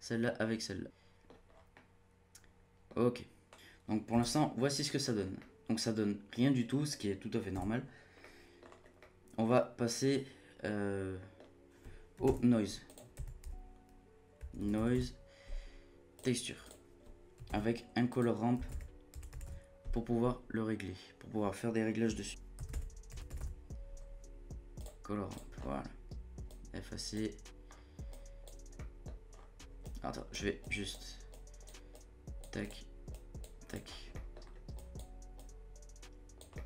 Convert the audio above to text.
celle-là avec celle-là. Ok. Donc pour l'instant, voici ce que ça donne. Donc ça donne rien du tout, ce qui est tout à fait normal. On va passer au noise. Noise, texture. Avec un color ramp pour pouvoir le régler. Pour pouvoir faire des réglages dessus. Color ramp, voilà. Effacer. Attends, je vais juste... Tac, tac.